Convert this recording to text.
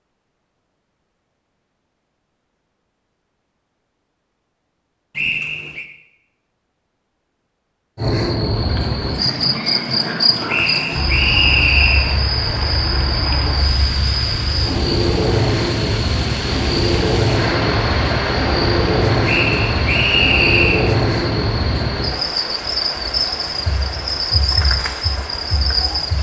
(no speech)